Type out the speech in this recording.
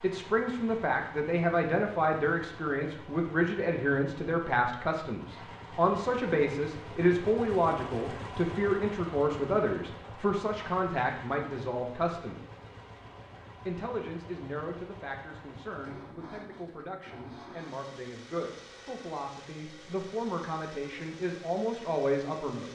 It springs from the fact that they have identified their experience with rigid adherence to their past customs. On such a basis, it is wholly logical to fear intercourse with others, for such contact might dissolve custom. Intelligence is narrowed to the factors concerned with technical production and marketing of goods. For philosophy, the former connotation is almost always uppermost.